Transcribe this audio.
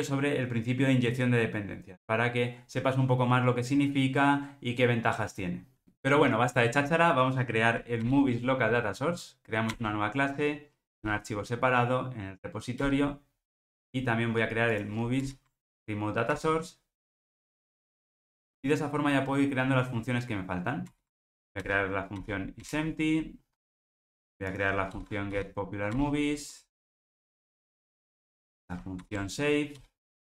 sobre el principio de inyección de dependencias, para que sepas un poco más lo que significa y qué ventajas tiene. Pero bueno, basta de cháchara, vamos a crear el Movies Local Data Source. Creamos una nueva clase, un archivo separado en el repositorio y también voy a crear el Movies Remote Data Source. Y de esa forma ya puedo ir creando las funciones que me faltan. Voy a crear la función isEmpty, voy a crear la función getPopularMovies, la función save